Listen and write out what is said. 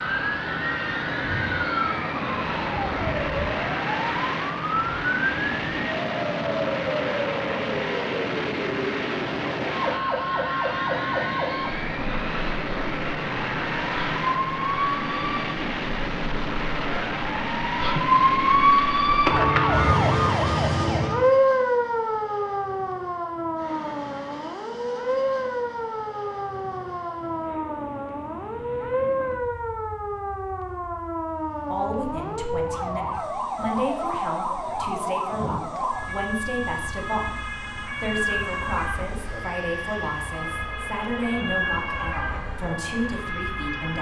Within 20 minutes. Monday for health, Tuesday for luck, Wednesday best of all, Thursday for crosses, Friday for losses, Saturday no luck at all, from 2 to 3 feet in depth.